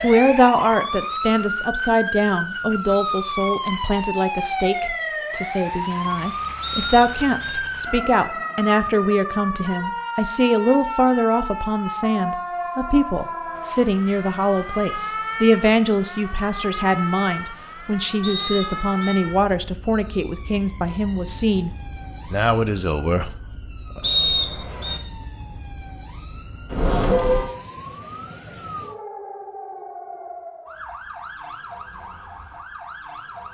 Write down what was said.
Where thou art that standest upside down, O doleful soul, implanted like a stake, to say began I, if thou canst, speak out, and after we are come to him, I see a little farther off upon the sand a people sitting near the hollow place, the evangelist you pastors had in mind, when she who sitteth upon many waters to fornicate with kings by him was seen. Now it is over.